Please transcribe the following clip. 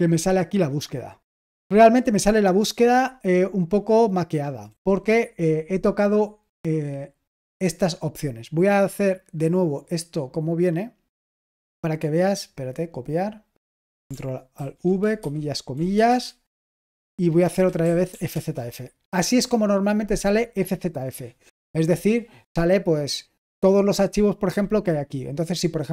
que me sale aquí la búsqueda. Realmente me sale la búsqueda un poco maqueada porque he tocado estas opciones. Voy a hacer de nuevo esto como viene para que veas. Espérate, copiar, control al V, comillas, comillas, y voy a hacer otra vez FZF. Así es como normalmente sale FZF. Es decir, sale pues todos los archivos, por ejemplo, que hay aquí. Entonces, si por ejemplo